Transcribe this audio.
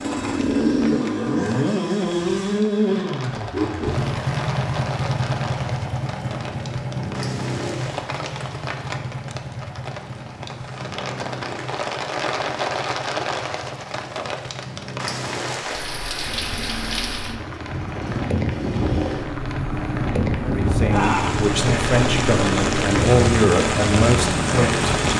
Which the French government and all Europe have most